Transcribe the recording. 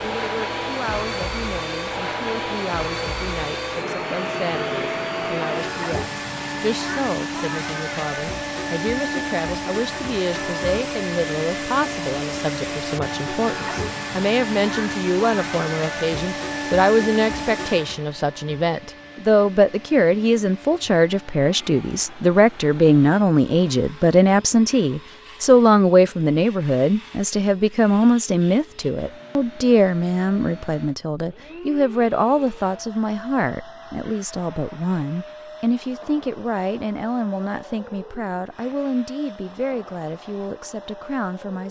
They work 2 hours every morning and 2 or 3 hours every night, except on Saturdays, 3 hours to rest. "Just so," said Mrs. Micawber. "My dear Mr. Traddles, I wish to be as prosaic and literal as possible on a subject of so much importance. I may have mentioned to you on a former occasion that I was in expectation of such an event." Though but the curate, he is in full charge of parish duties, the rector being not only aged, but an absentee, so long away from the neighbourhood as to have become almost a myth to it. "Oh dear, ma'am," replied Matilda, "you have read all the thoughts of my heart, at least all but one, and if you think it right, and Ellen will not think me proud, I will indeed be very glad if you will accept a crown for my